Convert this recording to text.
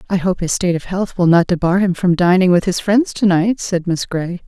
"I hope his state of health will not debar him from dining with his friends tonight," said Miss Grey.